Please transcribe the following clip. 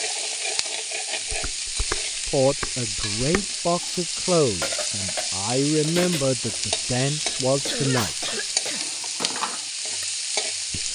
bought a great box of clothes, and I remembered that the dance was tonight.